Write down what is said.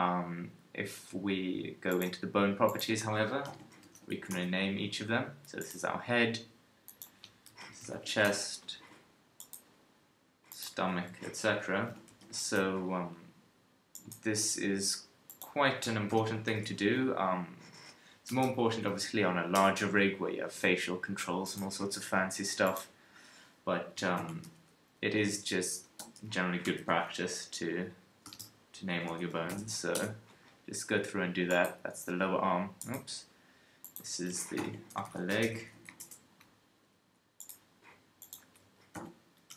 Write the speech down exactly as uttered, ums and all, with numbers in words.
Um, if we go into the bone properties, however, we can rename each of them. So this is our head, this is our chest, stomach, et cetera. So um, this is quite an important thing to do. Um, it's more important obviously on a larger rig where you have facial controls and all sorts of fancy stuff, but um, it is just generally good practice to, to name all your bones. So just go through and do that. That's the lower arm. Oops. This is the upper leg.